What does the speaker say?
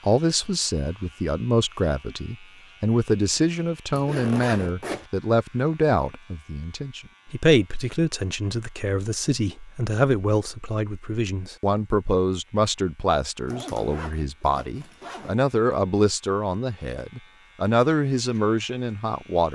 All this was said with the utmost gravity, and with a decision of tone and manner that left no doubt of the intention. He paid particular attention to the care of the city, and to have it well supplied with provisions. One proposed mustard plasters all over his body, another a blister on the head, another his immersion in hot water.